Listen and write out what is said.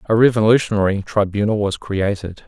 a revolutionary tribunal was created.